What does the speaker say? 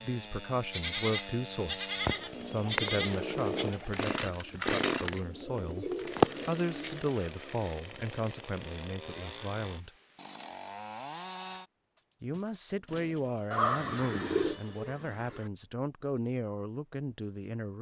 These precautions were of two sorts: some to deaden the shock when the projectile should touch the lunar soil, others to delay the fall, and consequently make it less violent. "You must sit where you are and not move, and whatever happens, don't go near or look into the inner